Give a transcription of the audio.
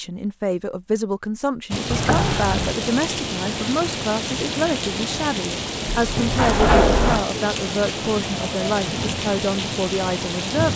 in favour of visible consumption, despite the fact that the domestic life of most classes is relatively shabby, as compared with the éclat of that overt portion of their life which is carried on before the eyes of observers.